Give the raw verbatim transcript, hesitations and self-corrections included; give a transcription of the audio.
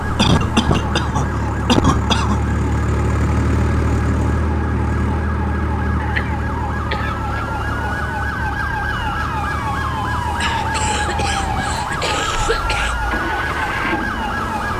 (no speech)